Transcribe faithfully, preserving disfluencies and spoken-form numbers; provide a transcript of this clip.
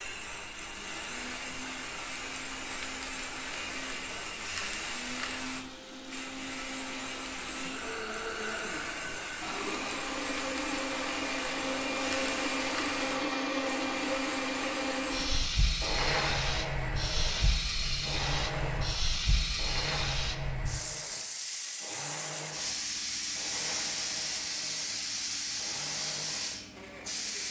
(no speech)